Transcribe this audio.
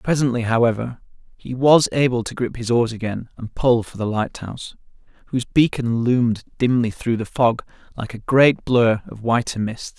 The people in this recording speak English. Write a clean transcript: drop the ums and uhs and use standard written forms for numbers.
Presently, however, he was able to grip his oars again and pull for the lighthouse, whose beacon loomed dimly through the fog like a great blur of whiter mist.